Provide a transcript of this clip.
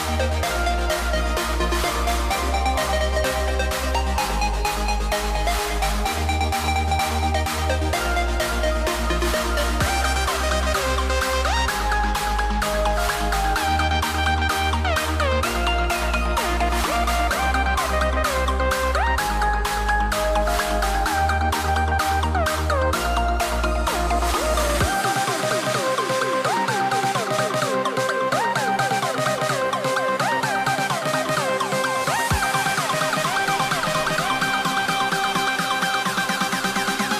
(no speech)